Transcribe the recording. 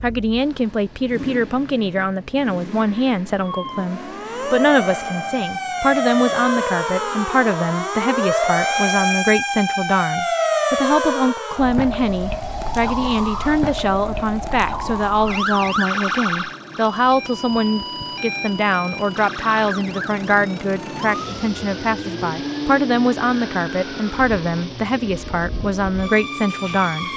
Raggedy Ann can play Peter, Peter, Pumpkin Eater on the piano with one hand, said Uncle Clem. But none of us can sing. Part of them was on the carpet, and part of them, the heaviest part, was on the great central darn. With the help of Uncle Clem and Henny, Raggedy Andy turned the shell upon its back so that all the dolls might look in. They'll howl till someone gets them down, or drop tiles into the front garden to attract the attention of passers-by. Part of them was on the carpet, and part of them, the heaviest part, was on the great central darn.